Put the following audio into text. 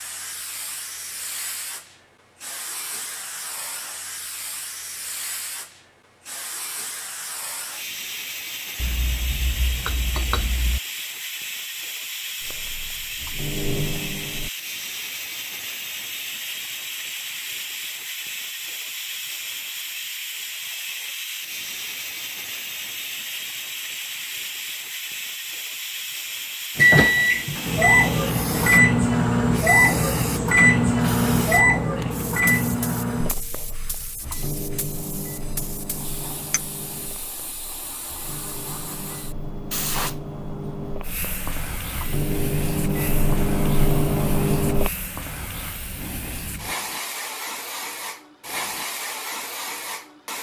(no speech)